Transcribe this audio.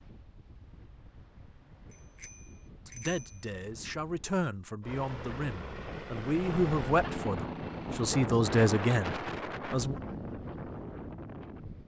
Dead days shall return from beyond the rim, and we who have wept for them shall see those days again, as